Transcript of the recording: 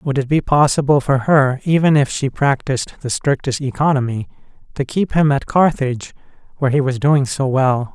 Would it be possible for her, even if she practiced the strictest economy, to keep him at Carthage, where he was doing so well,